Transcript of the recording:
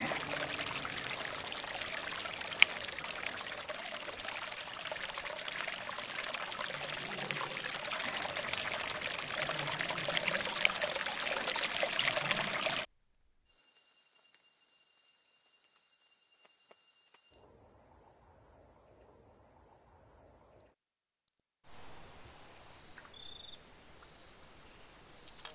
(no speech)